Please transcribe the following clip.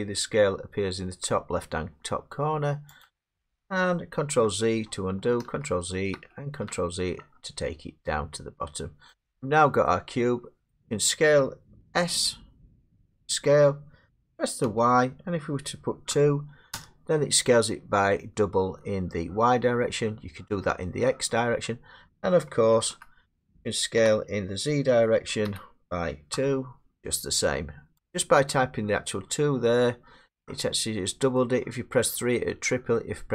The scale appears in the top left hand top corner, and Ctrl Z to undo, Ctrl Z and Ctrl Z to take it down to the bottom. We've now got our cube in scale S, scale, press the Y, and if we were to put 2, then it scales it by double in the Y direction. You can do that in the X direction, and of course you can scale in the Z direction by 2, just the same. Just by typing the actual 2 there, it actually just doubled it. If you press 3, it triple it. If you press